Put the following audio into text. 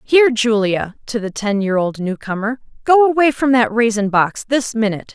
"Here, Julia," to the 10-year-old newcomer, "go away from that raisin box this minute."